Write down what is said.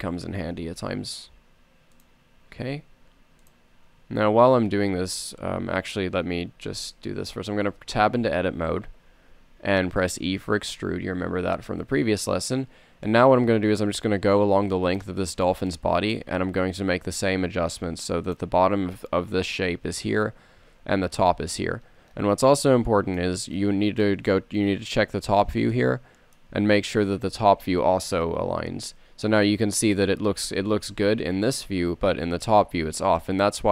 comes in handy at times. Okay. Now while I'm doing this, actually let me just do this first. I'm going to tab into edit mode and press E for extrude. You remember that from the previous lesson. And now what I'm going to do is I'm just going to go along the length of this dolphin's body, and I'm going to make the same adjustments so that the bottom of this shape is here and the top is here. And what's also important is you need to check the top view here and make sure that the top view also aligns. So now you can see that it looks good in this view, but in the top view it's off, and that's why